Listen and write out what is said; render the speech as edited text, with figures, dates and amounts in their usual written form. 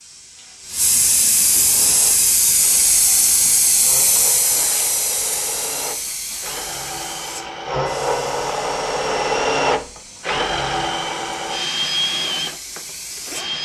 (no speech)